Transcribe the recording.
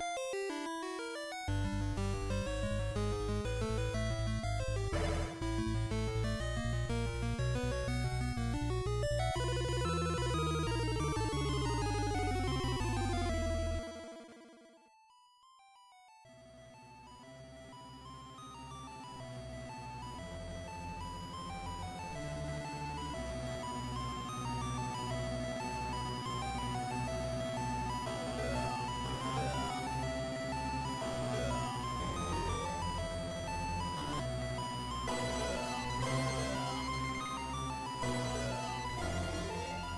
(no speech)